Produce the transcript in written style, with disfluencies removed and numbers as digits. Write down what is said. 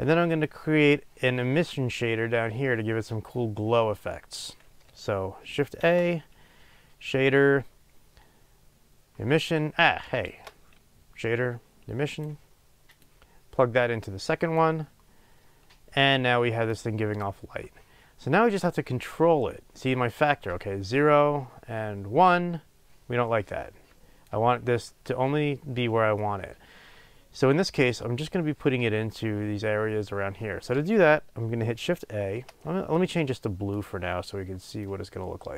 And then I'm going to create an emission shader down here to give it some cool glow effects. So Shift A, shader, emission, shader, emission, plug that into the second one, and now we have this thing giving off light. So now we just have to control it. See my factor, okay, 0 and 1, we don't like that. I want this to only be where I want it. So in this case, I'm just going to be putting it into these areas around here. So to do that, I'm going to hit Shift A. Let me change this to blue for now so we can see what it's going to look like.